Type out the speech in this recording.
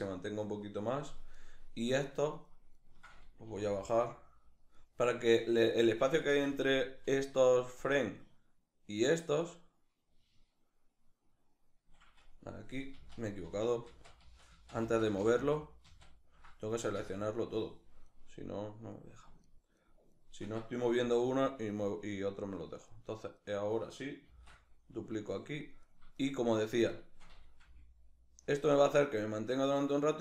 se mantenga un poquito más. Y esto lo voy a bajar para que el espacio que hay entre estos frames y estos, aquí me he equivocado, antes de moverlo tengo que seleccionarlo todo, si no, no me deja. Si no, estoy moviendo uno y otro me lo dejo. Entonces ahora sí, duplico aquí y como decía, esto me va a hacer que me mantenga durante un rato